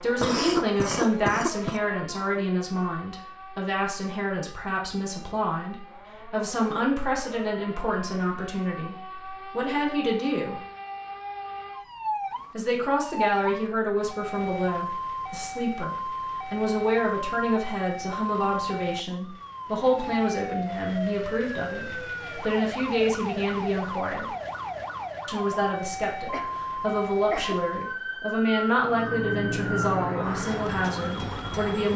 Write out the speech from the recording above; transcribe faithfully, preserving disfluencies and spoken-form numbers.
There was an inkling of some vast inheritance already in his mind, a vast inheritance perhaps misapplied, of some unprecedented importance and opportunity. What had he to do? As they crossed the gallery, he heard a whisper from below, "The sleeper," and was aware of a turning of heads, a hum of observation. The whole plan was open to him, and he approved of it. But in a few days he began to be unquiet. It was that of a skeptic, of a voluptuary, of a man not likely to venture his all on a single hazard, or to be a